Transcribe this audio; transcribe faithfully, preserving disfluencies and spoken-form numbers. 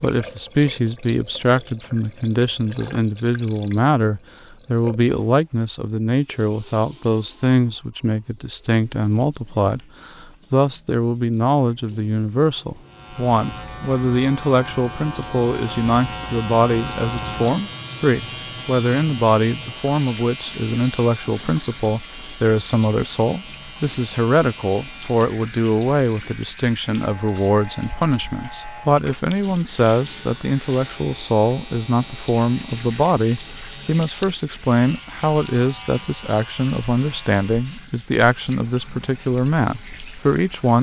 But if the species be abstracted from the conditions of individual matter, there will be a likeness of the nature without those things which make it distinct and multiplied. Thus there will be knowledge of the universal. one. Whether the intellectual principle is united to the body as its form. three. Whether in the body, the form of which is an intellectual principle, there is some other soul. This is heretical, for it would do away with the distinction of rewards and punishments. But if anyone says that the intellectual soul is not the form of the body, he must first explain how it is that this action of understanding is the action of this particular man. For each one